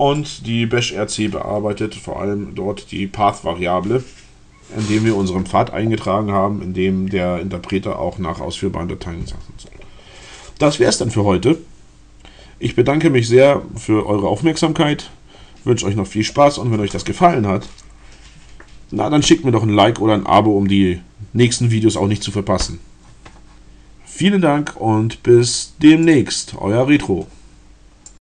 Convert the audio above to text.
und die Bash-RC bearbeitet vor allem dort die Path-Variable, indem wir unseren Pfad eingetragen haben, in dem der Interpreter auch nach ausführbaren Dateien sagen soll. Das wäre es dann für heute. Ich bedanke mich sehr für eure Aufmerksamkeit, wünsche euch noch viel Spaß und wenn euch das gefallen hat, na dann schickt mir doch ein Like oder ein Abo, um die nächsten Videos auch nicht zu verpassen. Vielen Dank und bis demnächst, euer Retro.